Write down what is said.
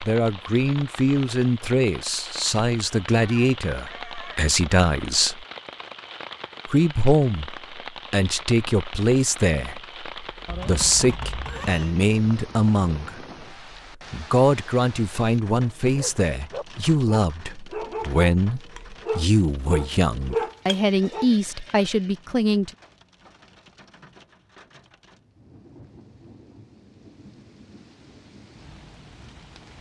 There are green fields in Thrace, sighs the gladiator as he dies. Creep home and take your place there, the sick and maimed among. God grant you find one face there you loved when you were young. By heading east, I should be clinging to